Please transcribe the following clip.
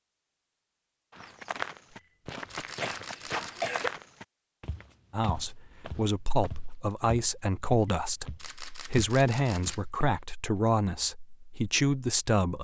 House was a pulp of ice and coal dust. His red hands were cracked to rawness. He chewed the stub